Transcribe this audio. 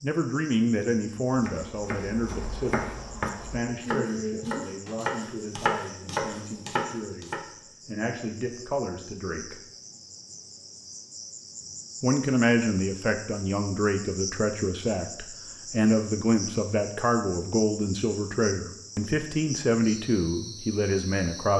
never dreaming that any foreign vessel had entered the Pacific. Spanish treasure ships lay rocking to the tides in quarantine security, and actually dipped colors to Drake. One can imagine the effect on young Drake of the treacherous act, and of the glimpse of that cargo of gold and silver treasure. In 1572, he led his men across